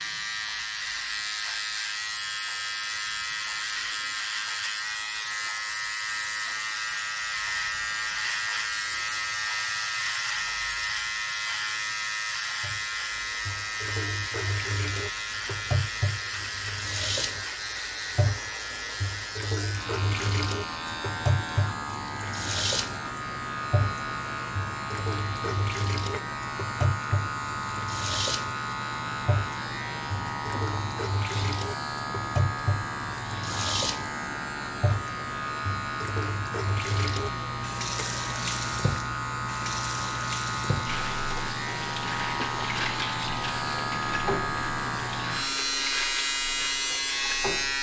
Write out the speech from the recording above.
(no speech)